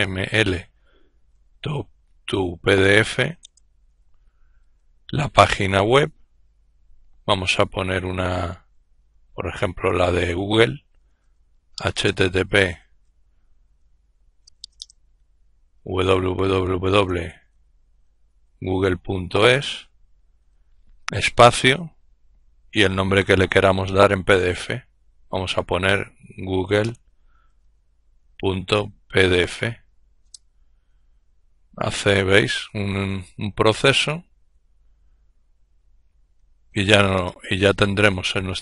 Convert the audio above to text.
HTML tu PDF, la página web. Vamos a poner una, por ejemplo, la de Google, http www.google.es espacio y el nombre que le queramos dar en PDF. Vamos a poner google.pdf. Hace, veis, un proceso y ya tendremos en nuestra